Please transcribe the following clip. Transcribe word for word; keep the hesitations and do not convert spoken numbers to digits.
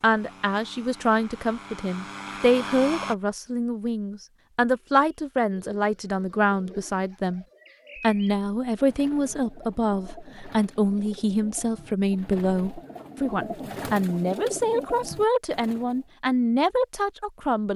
and as she was trying to comfort him, they heard a rustling of wings, and a flight of wrens alighted on the ground beside them. And now everything was up above, and only he himself remained below. Everyone, and never say a cross word to anyone, and never touch or crumble